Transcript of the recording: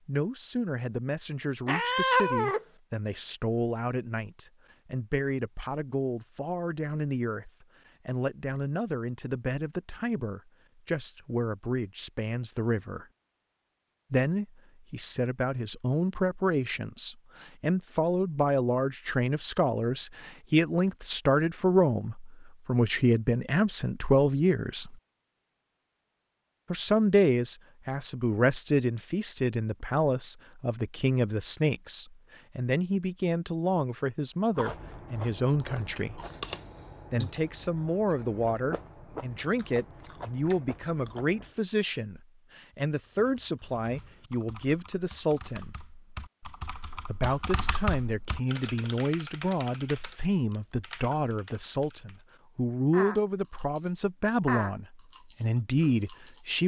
No sooner had the messengers reached the city than they stole out at night, and buried a pot of gold far down in the earth, and let down another into the bed of the Tiber, just where a bridge spans the river. Then he set about his own preparations, and followed by a large train of scholars, he at length started for Rome, from which he had been absent 12 years. For some days Hassebu rested and feasted in the palace of the King of the Snakes, and then he began to long for his mother and his own country. Then take some more of the water and drink it, and you will become a great physician, and the third supply you will give to the Sultan. About this time there came to be noised abroad the fame of the daughter of the Sultan, who ruled over the province of Babylon, and indeed she